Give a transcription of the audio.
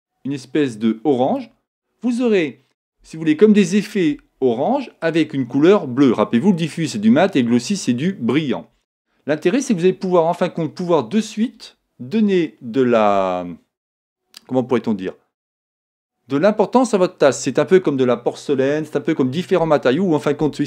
une espèce de orange. Vous aurez, si vous voulez, comme des effets orange avec une couleur bleue. Rappelez-vous, le diffus c'est du mat et le glossy c'est du brillant. L'intérêt c'est que vous allez pouvoir, en fin de compte, pouvoir de suite donner de la... Comment pourrait-on dire? De l'importance à votre tasse. C'est un peu comme de la porcelaine, c'est un peu comme différents matériaux où en fin de compte,